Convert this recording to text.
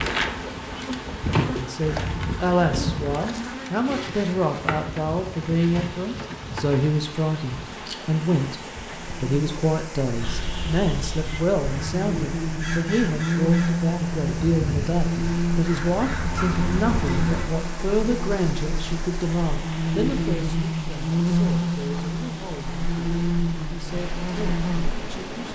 It said, "Alas, wife, how much better off art thou for being at drink?" So he was frightened, and went, but he was quite dazed. Man slept well and soundly, but he had walked about a great deal in the day. But his wife could think of nothing but what further grandeur she could demand. Then the first switched down and saw that there was a little hole in the floor. He said, "Look, cheapest,